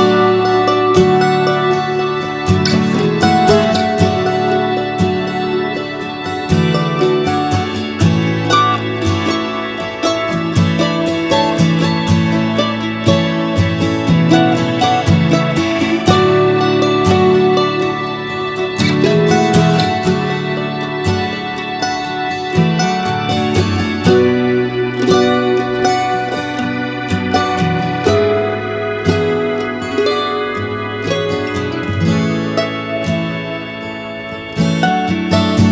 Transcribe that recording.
(no speech)